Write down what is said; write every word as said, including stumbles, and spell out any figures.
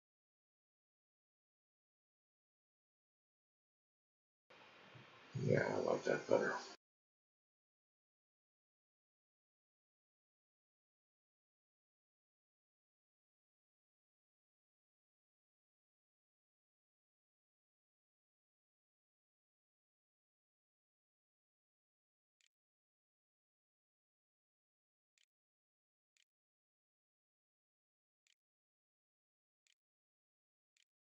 Yeah, I like that better.